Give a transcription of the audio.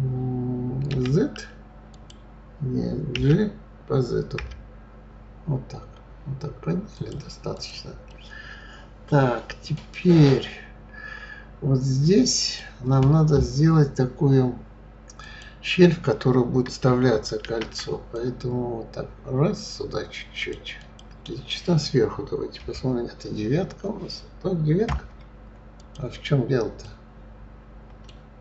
Z, nie G pozytów. Вот так. Вот так поняли? Достаточно. Так, теперь вот здесь нам надо сделать такую щель, в которую будет вставляться кольцо. Поэтому вот так, раз, сюда чуть-чуть. Отлично, сверху давайте посмотрим. Это девятка у нас. Так, девятка. А в чем дело-то?